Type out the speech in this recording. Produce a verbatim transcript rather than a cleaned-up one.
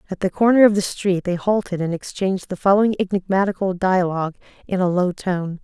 At the corner of the street, they halted and exchanged the following enigmatical dialogue in a low tone.